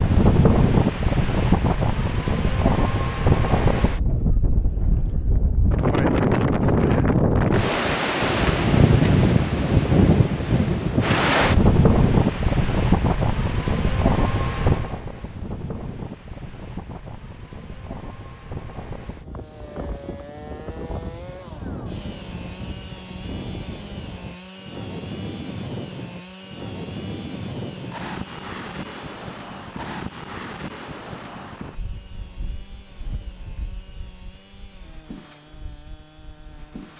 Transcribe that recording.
(no speech)